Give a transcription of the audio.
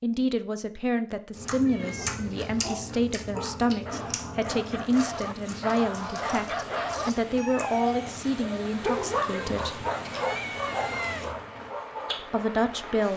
Indeed, it was apparent that the stimulus, in the empty state of their stomachs, had taken instant and violent effect, and that they were all exceedingly intoxicated. Of a Dutch bill